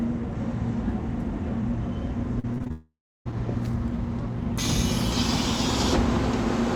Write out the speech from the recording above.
(no speech)